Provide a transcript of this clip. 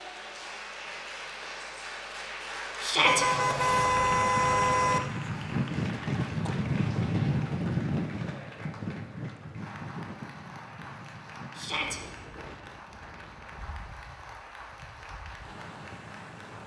Shit! Shit!